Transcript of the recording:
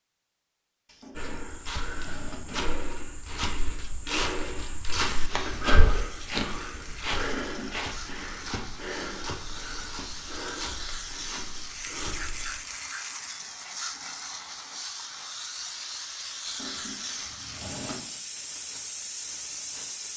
(no speech)